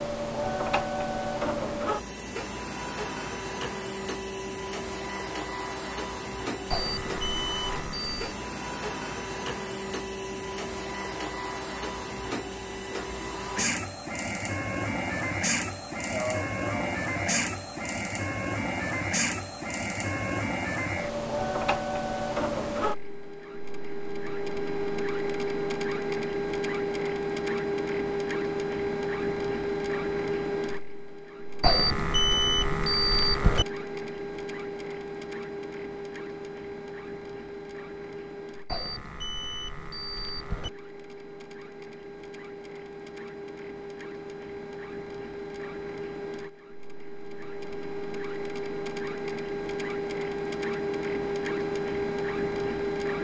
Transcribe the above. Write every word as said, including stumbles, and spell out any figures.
(no speech)